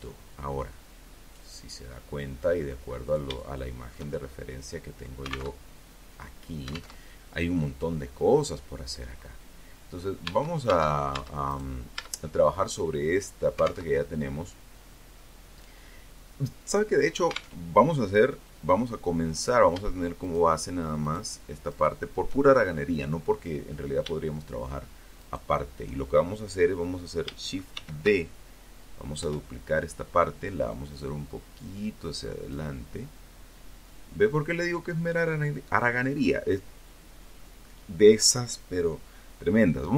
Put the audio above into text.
Ahora, si se da cuenta y de acuerdo a la imagen de referencia que tengo yo aquí, hay un montón de cosas por hacer acá. Entonces vamos a trabajar sobre esta parte que ya tenemos. ¿Sabe que de hecho vamos a tener como base nada más esta parte por pura haraganería, no porque en realidad podríamos trabajar aparte? Y lo que vamos a hacer es Shift D, vamos a duplicar esta parte, la vamos a hacer un poquito hacia adelante. ¿Ve por qué le digo que es mera haraganería? Es de esas pero tremendas.